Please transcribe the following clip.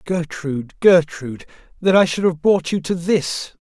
Gertrude, Gertrude, that I should have brought you to this,